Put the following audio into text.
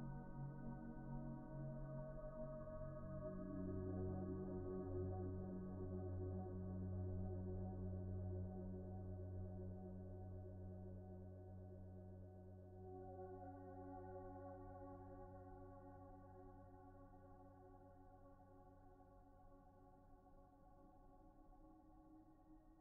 (no speech)